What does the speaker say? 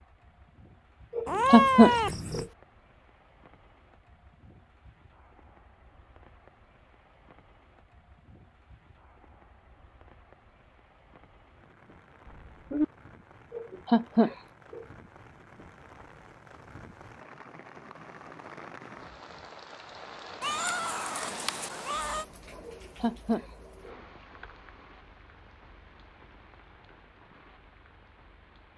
(no speech)